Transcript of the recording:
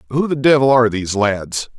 "Who the devil are these lads?"